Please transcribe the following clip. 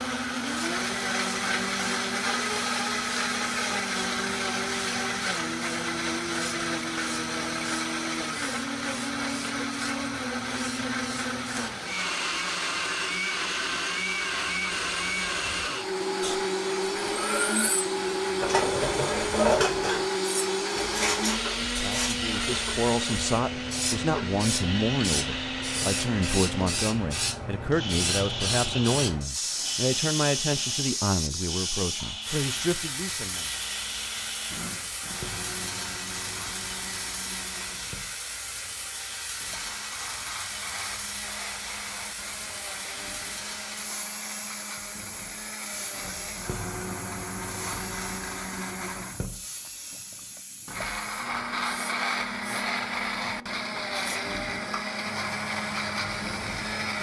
Quarrelsome sot was not one to mourn over. I turned towards Montgomery. It occurred to me that I was perhaps annoying them, and I turned my attention to the island we were approaching. Trees drifted loose on them.